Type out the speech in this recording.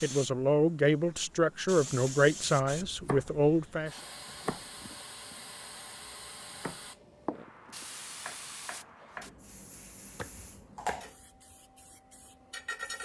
It was a low, gabled structure of no great size, with old-fashioned...